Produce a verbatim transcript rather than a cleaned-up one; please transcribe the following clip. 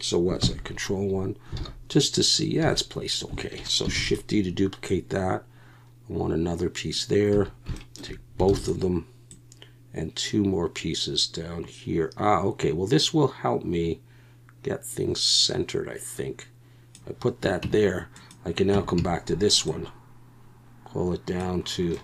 So what's it? Control one, just to see. Yeah, it's placed okay. So Shift D to duplicate that. I want another piece there. Take both of them, and two more pieces down here. Ah, okay. Well, this will help me get things centered, I think. I put that there. I can now come back to this one, pull it down to